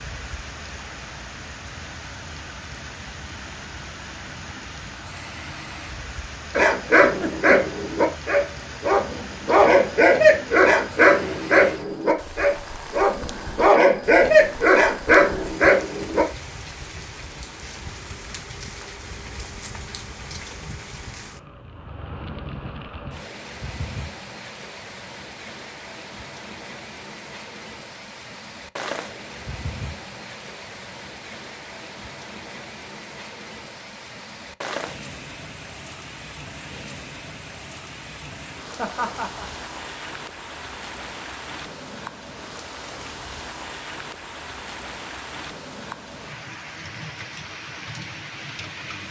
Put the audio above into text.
(no speech)